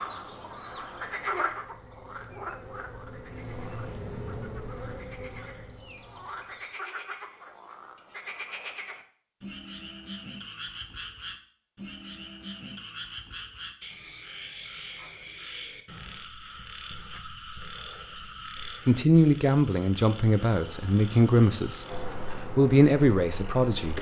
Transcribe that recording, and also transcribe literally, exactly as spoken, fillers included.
Continually gambling and jumping about and making grimaces, will be in every race a prodigy,